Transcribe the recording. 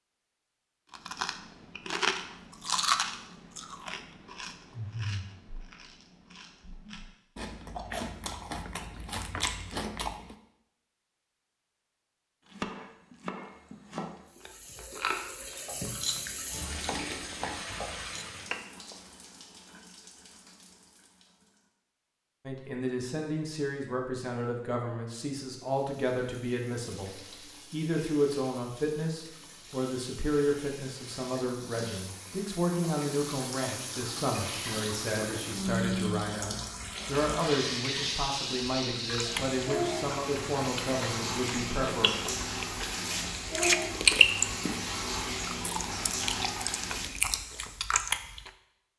In the descending series, representative government ceases altogether to be admissible, either through its own unfitness or the superior fitness of some other regime. Dick's working on the Newcomb Ranch this summer, Mary said as she started to ride on. There are others in which it possibly might exist, but in which some other form of government would be preferable.